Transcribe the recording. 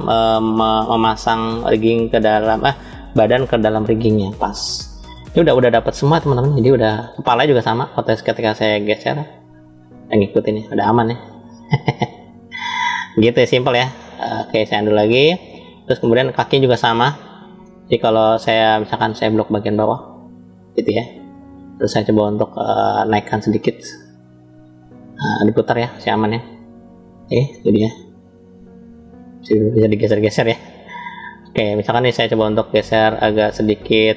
memasang rigging ke dalam badan ke dalam riggingnya. Pas ini udah dapat semua teman-teman, jadi udah kepala juga sama otomatis ketika saya geser yang ngikutin ya, udah aman ya. Gitu ya, simple ya. Oke, saya undo lagi. Terus kemudian kaki juga sama, jadi kalau saya misalkan saya blok bagian bawah gitu ya, terus saya coba untuk naikkan sedikit, diputar ya, saya aman ya. Oke, jadi ya bisa digeser-geser ya. Oke, misalkan nih saya coba untuk geser agak sedikit